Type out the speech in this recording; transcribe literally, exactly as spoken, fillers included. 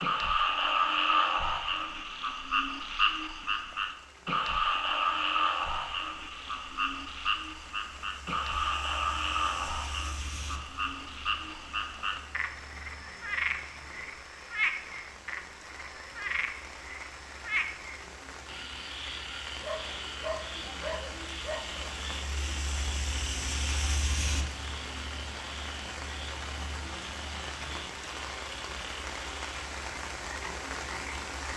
(no speech)